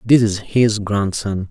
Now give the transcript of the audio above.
This is his grandson.